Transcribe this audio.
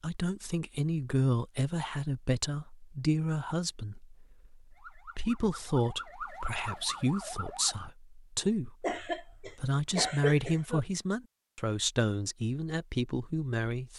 I don't think any girl ever had a better, dearer husband. People thought, perhaps you thought so, too, that I just married him for his money. Throw stones even at people who marry